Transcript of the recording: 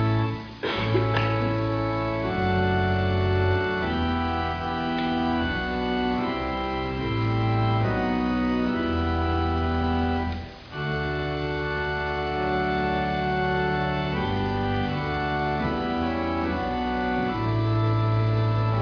(no speech)